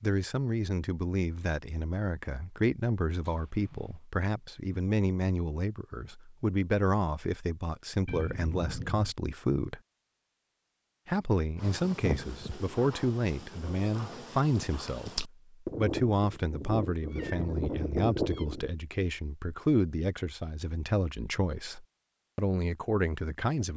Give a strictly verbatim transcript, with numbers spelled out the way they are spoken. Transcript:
There is some reason to believe that in America great numbers of our people, perhaps even many manual laborers, would be better off if they bought simpler and less costly food. Happily, in some cases, before too late, the man finds himself, but too often the poverty of the family and the obstacles to education preclude the exercise of intelligent choice, not only according to the kinds of